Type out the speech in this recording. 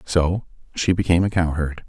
So she became a cowherd.